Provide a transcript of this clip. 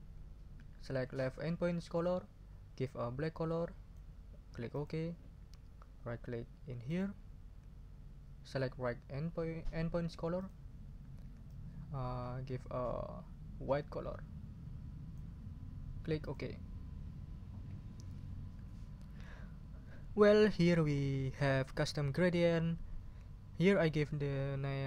Select left endpoints color, give a black color, click OK, right click in here, select right endpoints color, give a white color, click OK. Well, here we have custom gradient. Here I give the name